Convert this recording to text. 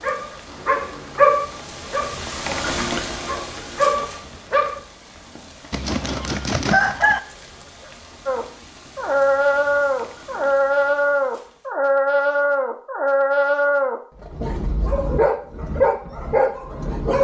(no speech)